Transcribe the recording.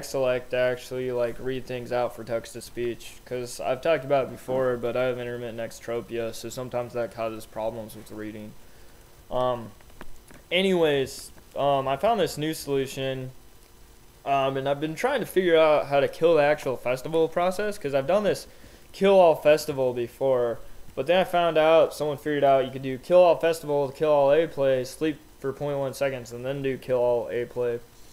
select actually like read things out for text-to-speech, because I've talked about it before, but I have intermittent exotropia, so sometimes that causes problems with reading. Anyways, I found this new solution, and I've been trying to figure out how to kill the actual festival process, because I've done this kill all festival before, but then I found out, someone figured out you could do kill all festival, kill all A play, sleep for 0.1 seconds, and then do kill all A play.